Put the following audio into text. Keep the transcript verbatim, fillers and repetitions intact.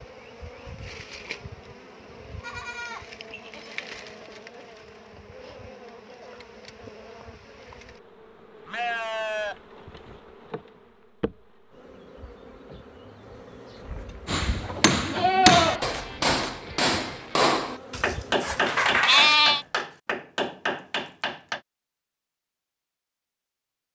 (no speech)